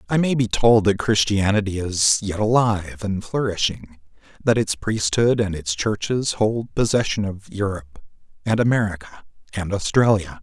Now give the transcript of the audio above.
I may be told that Christianity is yet alive and flourishing, that its priesthood and its churches hold possession of Europe and America and Australia,